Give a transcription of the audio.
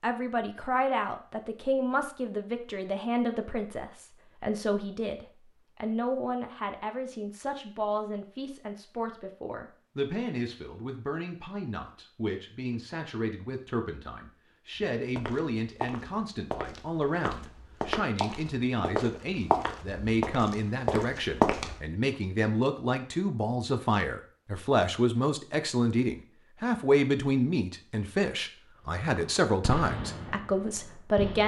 Everybody cried out that the king must give the victory the hand of the princess, and so he did. And no one had ever seen such balls and feasts and sports before. The pan is filled with burning pine knot, which, being saturated with turpentine, shed a brilliant and constant light all around, shining into the eyes of any that may come in that direction, and making them look like 2 balls of fire. Their flesh was most excellent eating, halfway between meat and fish. I had it several times. Echoes, but again